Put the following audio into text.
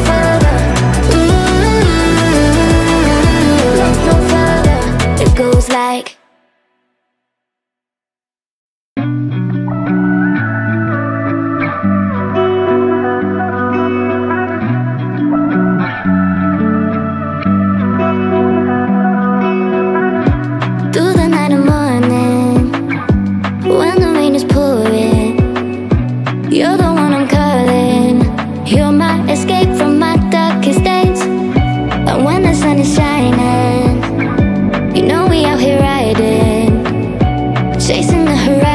It goes like through the night and morning, when the rain is pouring, you're the one I'm calling. You're my escape from my darkest days. And when the sun is shining, you know we out here riding, chasing the horizon.